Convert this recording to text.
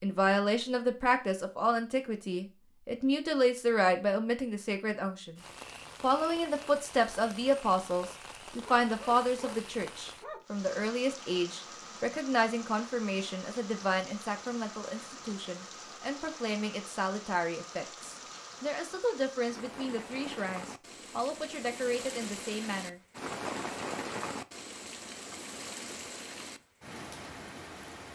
In violation of the practice of all antiquity, it mutilates the rite by omitting the sacred unction. Following in the footsteps of the apostles, we find the fathers of the Church, from the earliest age, recognizing confirmation as a divine and sacramental institution and proclaiming its salutary effects. There is little difference between the 3 shrines, all of which are decorated in the same manner.